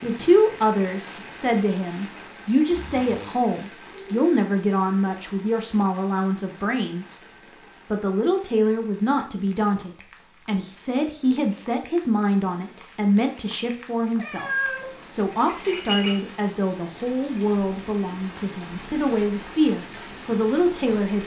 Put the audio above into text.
The 2 others said to him, "You just stay at home. You'll never get on much with your small allowance of brains." But the little tailor was not to be daunted, and he said he had set his mind on it and meant to shift for himself. So off he started as though the whole world belonged to him. Away with fear, for the little tailor had